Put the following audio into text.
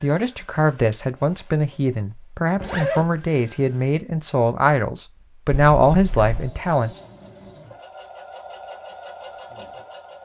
The artist who carved this had once been a heathen. Perhaps in former days he had made and sold idols, but now all his life and talents